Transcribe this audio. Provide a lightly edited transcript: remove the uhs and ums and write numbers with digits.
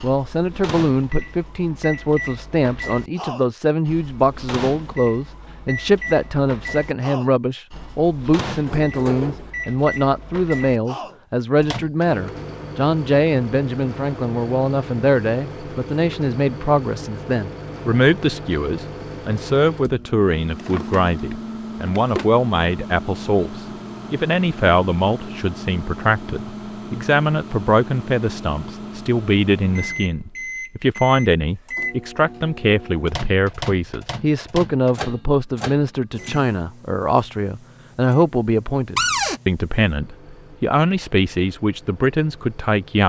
Well, Senator Balloon put 15 cents worth of stamps on each of those 7 huge boxes of old clothes, and shipped that ton of second-hand rubbish, old boots and pantaloons, and what-not through the mails as registered matter. John Jay and Benjamin Franklin were well enough in their day, but the nation has made progress since then. Remove the skewers and serve with a tureen of good gravy and one of well-made apple sauce. If in any fowl the moult should seem protracted, examine it for broken feather stumps still beaded in the skin. If you find any, extract them carefully with a pair of tweezers. He is spoken of for the post of Minister to China, or Austria, and I hope will be appointed. To pennant, the only species which the Britons could take young